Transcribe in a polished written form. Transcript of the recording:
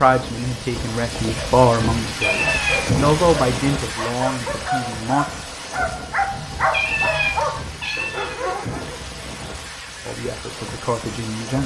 tribesmen had taken refuge far among the hills, and although by dint of long and fatiguing marches, all the efforts of the Carthaginian generals